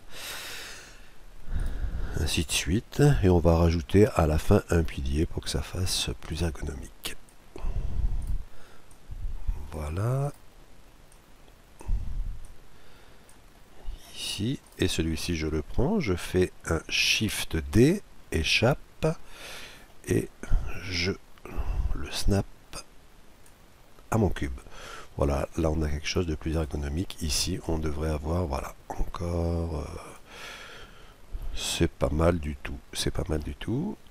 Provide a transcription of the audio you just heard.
Ainsi de suite, et on va rajouter à la fin un pilier pour que ça fasse plus ergonomique. Voilà. Ici, et celui-ci je le prends, je fais un Shift D, échappe, et je le snap à mon cube. Voilà, là on a quelque chose de plus ergonomique. Ici on devrait avoir, voilà, encore... c'est pas mal du tout. C'est pas mal du tout.